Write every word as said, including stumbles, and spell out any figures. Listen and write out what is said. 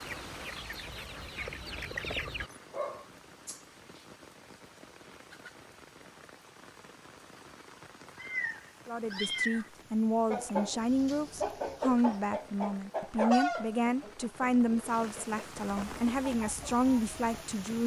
Flooded the street, and walls and shining roofs hung back a moment. Opinion began to find themselves left alone, and having a strong dislike to June